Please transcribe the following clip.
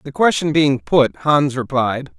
The question being put, Hans replied,